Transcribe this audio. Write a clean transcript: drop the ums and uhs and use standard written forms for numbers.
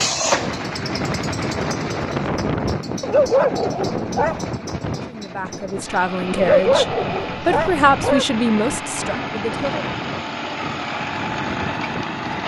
In the back of his traveling carriage, but perhaps we should be most struck with the total